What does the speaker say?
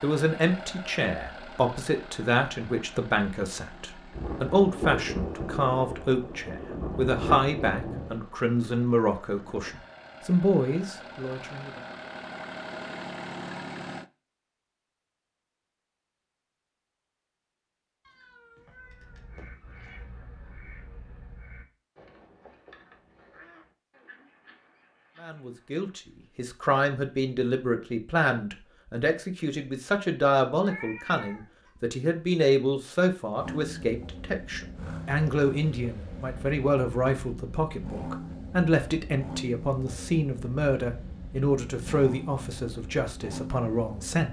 There was an empty chair opposite to that in which the banker sat, an old-fashioned carved oak chair with a high back and crimson Morocco cushion. Some boys loitering about. The man was guilty. His crime had been deliberately planned and executed with such a diabolical cunning that he had been able so far to escape detection. Anglo-Indian might very well have rifled the pocketbook and left it empty upon the scene of the murder in order to throw the officers of justice upon a wrong scent.